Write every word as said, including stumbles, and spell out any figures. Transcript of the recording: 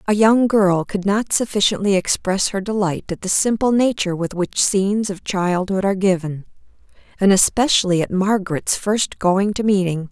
a young girl could not sufficiently express her delight at the simple nature with which scenes of childhood are given, and especially at Margaret's first going to meeting,